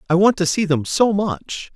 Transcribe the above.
I want to see them so much.